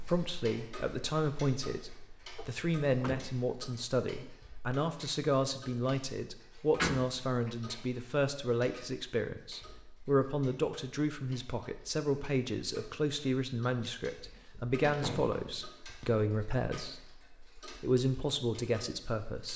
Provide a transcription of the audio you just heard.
Promptly, at the time appointed, the three men met in Watson's study, and after cigars had been lighted, Watson asked Farrington to be the first to relate his experience, whereupon the doctor drew from his pocket several pages of closely written manuscript and began as follows: "Going repairs." It was impossible to guess its purpose,